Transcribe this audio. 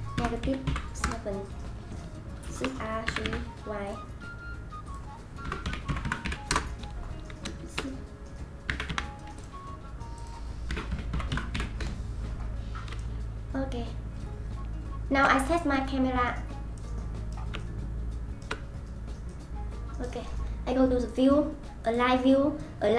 negative 7. This is R, 3, Y. Okay. Now I set my camera. Okay. I go to the view, a live view,